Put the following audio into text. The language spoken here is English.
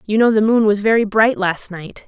You know the moon was very bright last night.